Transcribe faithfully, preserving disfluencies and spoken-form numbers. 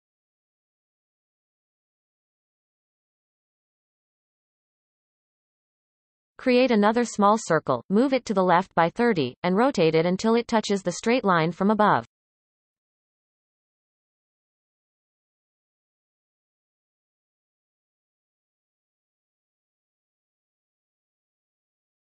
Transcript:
Create another small circle, move it to the left by thirty, and rotate it until it touches the straight line from above.